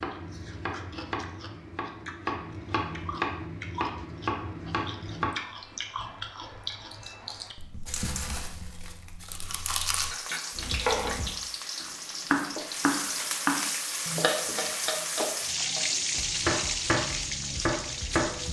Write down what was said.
(no speech)